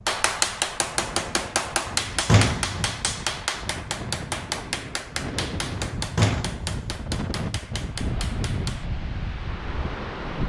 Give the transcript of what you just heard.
(no speech)